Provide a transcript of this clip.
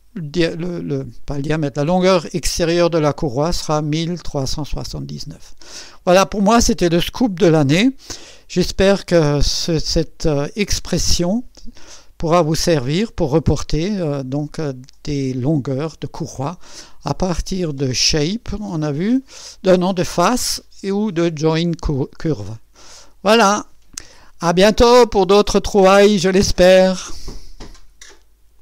la longueur extérieure de la courroie sera 1379. Voilà, pour moi c'était le scoop de l'année. J'espère que cette expression pourra vous servir pour reporter des longueurs de courroie à partir de shape, on a vu, d'un nom de face ou de join curve. Voilà, à bientôt pour d'autres trouvailles, je l'espère.